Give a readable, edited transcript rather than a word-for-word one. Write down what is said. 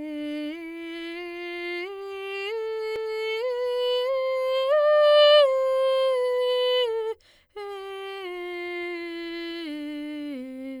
(no speech)